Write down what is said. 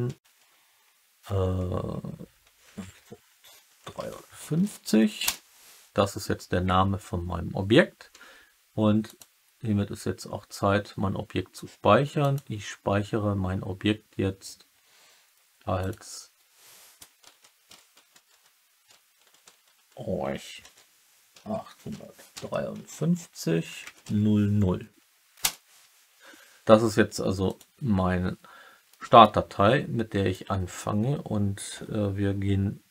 350. Das ist jetzt der Name von meinem Objekt. Und hiermit ist jetzt auch Zeit, mein Objekt zu speichern. Ich speichere mein Objekt jetzt als euch 853.00. Das ist jetzt also meine Startdatei, mit der ich anfange, und wir gehen